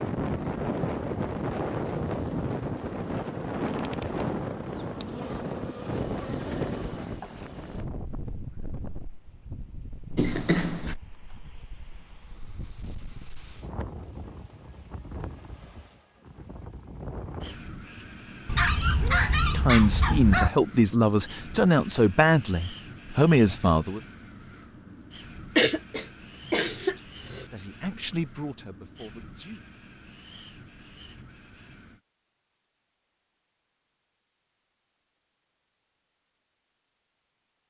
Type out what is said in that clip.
Kind scheme to help these lovers turn out so badly. Homia's father was that he actually brought her before the Duke.